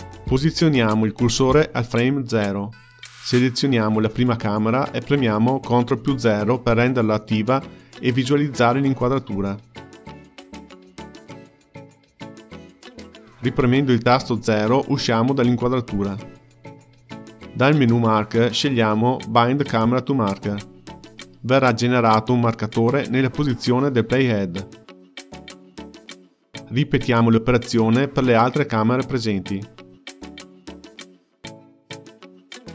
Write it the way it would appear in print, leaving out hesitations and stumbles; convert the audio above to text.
Posizioniamo il cursore al frame 0. Selezioniamo la prima camera e premiamo CTRL+0 per renderla attiva e visualizzare l'inquadratura. Ripremendo il tasto 0 usciamo dall'inquadratura. Dal menu Marker scegliamo Bind Camera to Marker. Verrà generato un marcatore nella posizione del playhead. Ripetiamo l'operazione per le altre camere presenti.